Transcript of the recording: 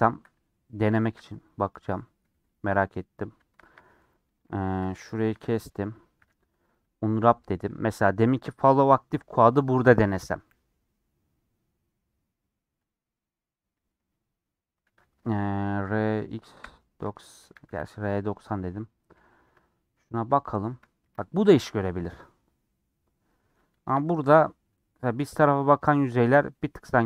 ufaktan denemek için bakacağım. Merak ettim. Şurayı kestim. Unwrap dedim. Mesela deminki follow active quad'ı burada denesem. R90 dedim. Şuna bakalım. Bak bu da iş görebilir. Ama burada biz tarafa bakan yüzeyler bir tık sanki